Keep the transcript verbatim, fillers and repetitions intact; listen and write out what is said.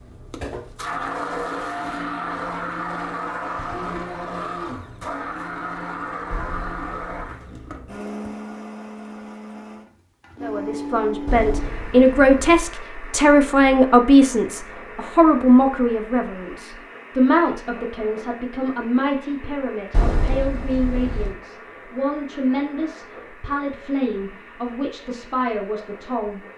This flange bent in a grotesque, terrifying obeisance, a horrible mockery of reverence. The mount of the cones had become a mighty pyramid of pale green radiance, one tremendous, pallid flame, of which the spire was the tongue.